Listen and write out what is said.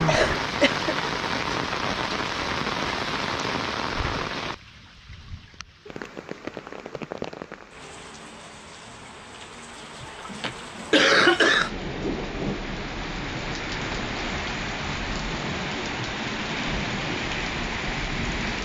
(no speech)